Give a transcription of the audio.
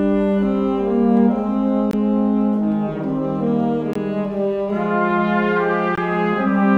(no speech)